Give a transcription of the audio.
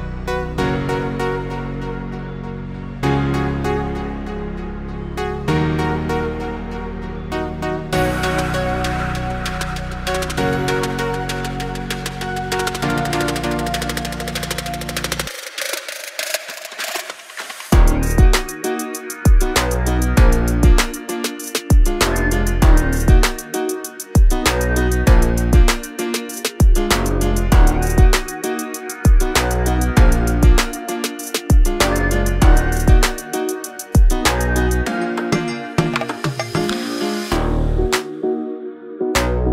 (no speech)